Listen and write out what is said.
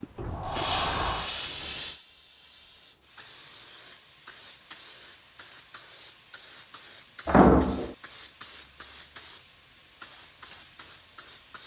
(no speech)